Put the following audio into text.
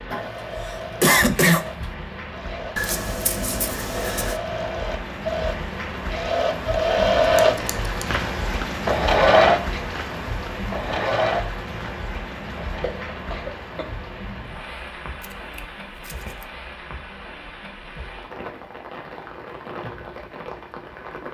(no speech)